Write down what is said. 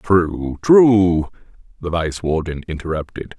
True, true, the Vice Warden interrupted.